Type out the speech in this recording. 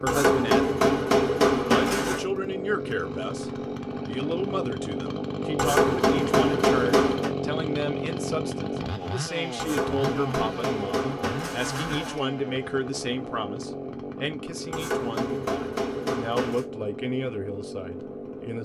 Her husband Ed. The children in your care, Bess. Be a little mother to them. Keep talking with each one in turn, telling them in substance the same she had told her papa and mom, asking each one to make her the same promise, and kissing each one. Now looked like any other hillside.